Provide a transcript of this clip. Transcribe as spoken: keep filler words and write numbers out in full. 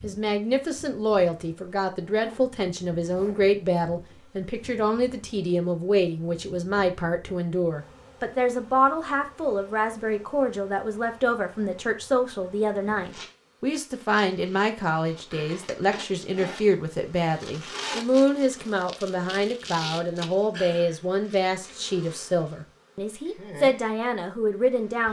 His magnificent loyalty forgot the dreadful tension of his own great battle, and pictured only the tedium of waiting which it was my part to endure. But there's a bottle half full of raspberry cordial that was left over from the church social the other night. We used to find in my college days that lectures interfered with it badly. The moon has come out from behind a cloud, and the whole bay is one vast sheet of silver. Is he? said Diana, who had ridden down